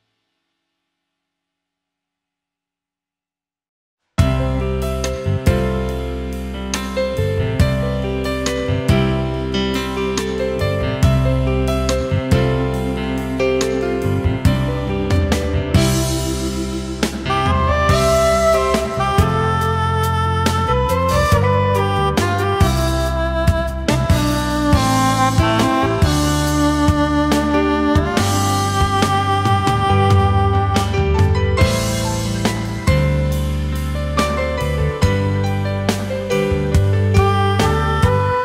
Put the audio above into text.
(no speech)